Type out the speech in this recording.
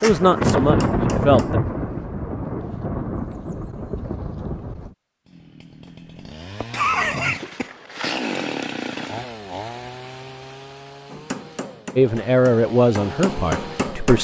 It was not so much that he felt that. Grave an error it was on her part to